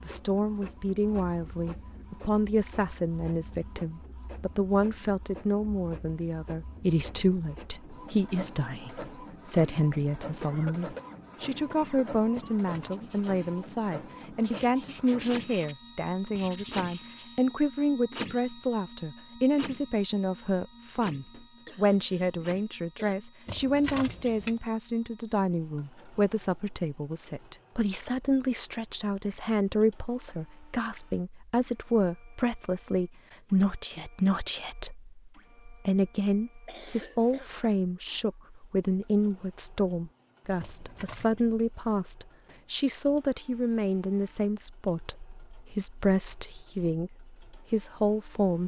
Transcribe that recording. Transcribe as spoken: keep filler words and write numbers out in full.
The storm was beating wildly upon the assassin and his victim, but the one felt it no more than the other. "It is too late. He is dying," said Henrietta solemnly. She took off her bonnet and mantle and laid them aside, and began to smooth her hair, dancing all the time, and quivering with suppressed laughter in anticipation of her "fun." When she had arranged her dress, she went downstairs and passed into the dining room, where the supper table was set. But he suddenly stretched out his hand to repulse her, gasping, as it were, breathlessly, "Not yet, not yet!" And again his whole frame shook with an inward storm. Gust as suddenly passed. She saw that he remained in the same spot, his breast heaving, his whole form